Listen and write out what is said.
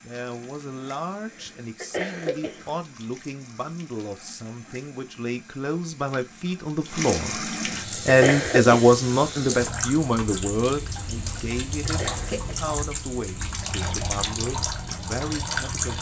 There was a large and exceedingly odd-looking bundle of something which lay close by my feet on the floor, and as I was not in the best humor in the world, I gave it a kick out of the way, so the bundle, a very capital